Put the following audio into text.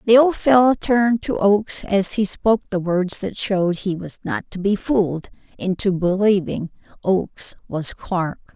The old fellow turned to Oakes as he spoke the words that showed he was not to be fooled into believing Oakes was Clark.